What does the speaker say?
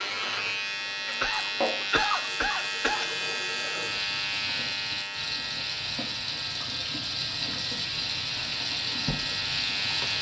(no speech)